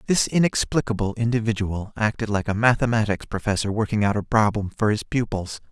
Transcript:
This inexplicable individual acted like a mathematics professor working out a problem for his pupils.